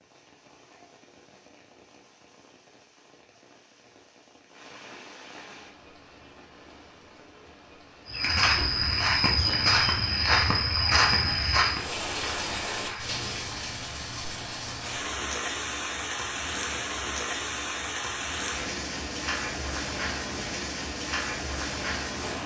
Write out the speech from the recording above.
(no speech)